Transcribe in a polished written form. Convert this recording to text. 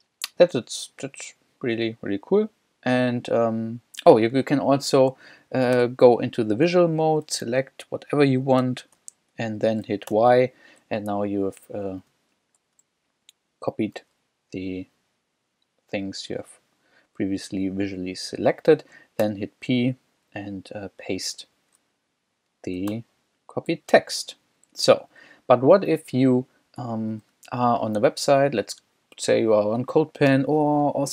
that's really cool. And oh, you can also go into the visual mode, select whatever you want, and then hit Y, and now you have copied the things you have previously visually selected. Then hit P and paste the copied text. So, but what if you are on the website, let's say you are on CodePen or